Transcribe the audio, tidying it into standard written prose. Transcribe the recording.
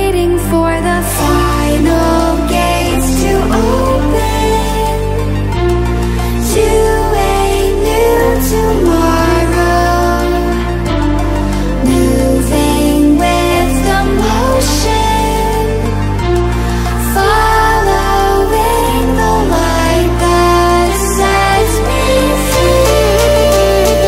Waiting for the final gates to open to a new tomorrow, moving with the motion, following the light that sets me free.